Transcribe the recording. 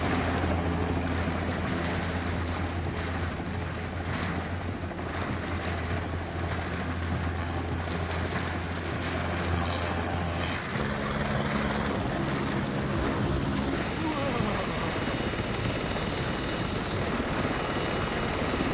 (no speech)